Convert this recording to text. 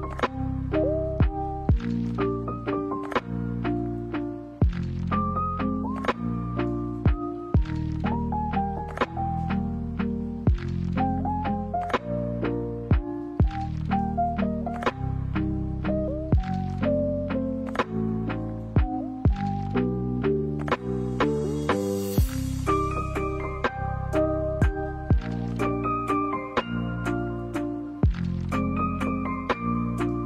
(no speech)